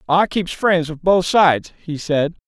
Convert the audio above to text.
I keeps friends with both sides, he said.